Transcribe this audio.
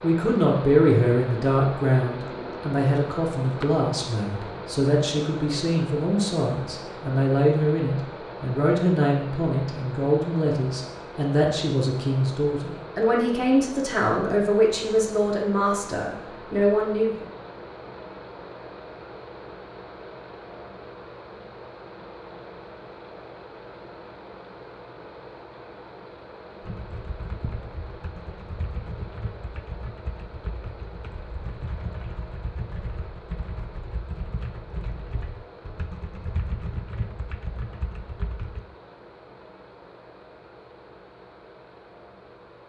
We could not bury her in the dark ground, and they had a coffin of glass made, so that she could be seen from all sides, and they laid her in it, and wrote her name upon it in golden letters, and that she was a king's daughter. And when he came to the town over which he was lord and master, no one knew him.